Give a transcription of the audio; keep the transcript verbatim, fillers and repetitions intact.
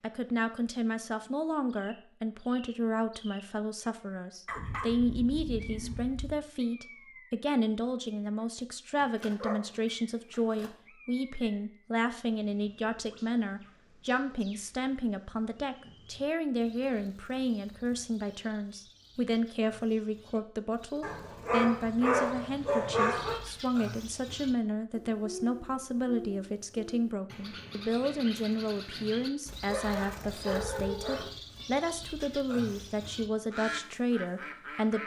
I could now contain myself no longer and pointed her out to my fellow sufferers. They immediately sprang to their feet, again indulging in the most extravagant demonstrations of joy, weeping, laughing in an idiotic manner, jumping, stamping upon the deck, tearing their hair and praying and cursing by turns. We then carefully recorked the bottle, and by means of a handkerchief swung it in such a manner that there was no possibility of its getting broken. The build and general appearance, as I have before stated, led us to the belief that she was a Dutch trader, and the